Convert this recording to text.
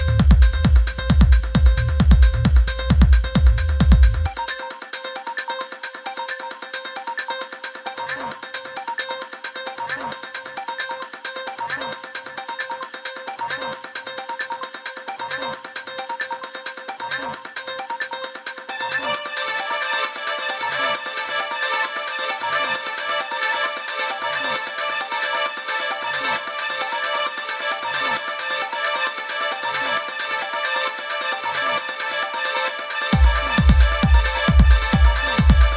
(no speech)